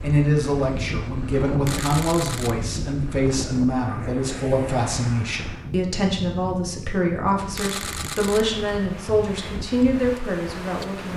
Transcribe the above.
and it is a lecture when given with Conwell's voice and face and manner that is full of fascination. The attention of all the superior officers, the militiamen and soldiers continued their prayers without looking